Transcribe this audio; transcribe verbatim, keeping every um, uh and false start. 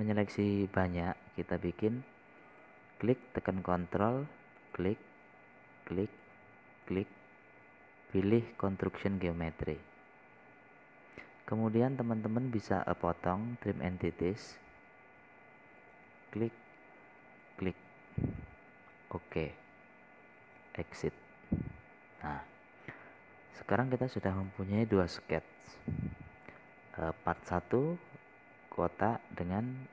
menyeleksi banyak, kita bikin klik, tekan kontrol, klik, klik, klik, pilih construction geometry. Kemudian teman-teman bisa potong trim entities, klik, klik, oke, exit. Nah, sekarang kita sudah mempunyai dua sketch, e, part satu kotak dengan